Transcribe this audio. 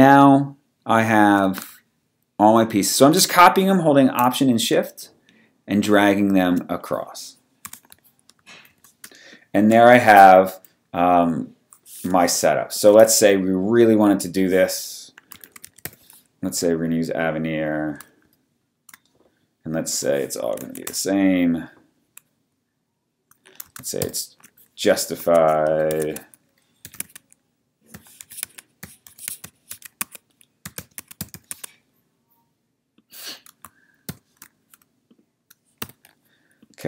Now I have all my pieces. So I'm just copying them, holding Option and Shift, and dragging them across. And there I have my setup. So let's say we really wanted to do this. Let's say we're going to use Avenir. And let's say it's all going to be the same. Let's say it's justified.